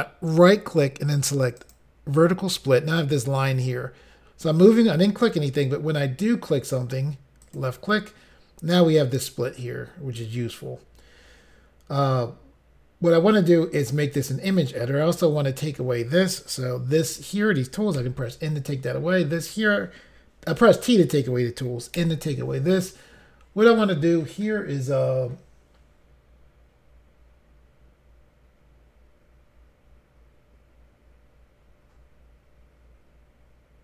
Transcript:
right click and then select vertical split. Now I have this line here. So I'm moving, I didn't click anything, but when I do click something, left click, now we have this split here, which is useful. What I want to do is make this an image editor. I also want to take away this. So this here, these tools, I can press N to take that away. This here, I press T to take away the tools, N to take away this. What I want to do here is